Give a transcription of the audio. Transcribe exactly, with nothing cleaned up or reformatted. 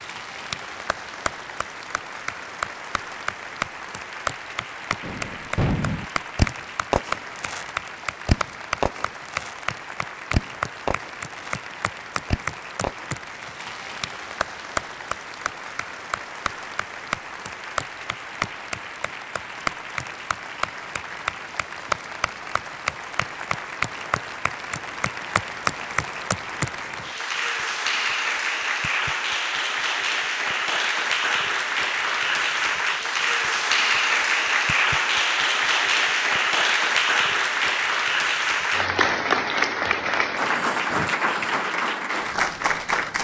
(no speech)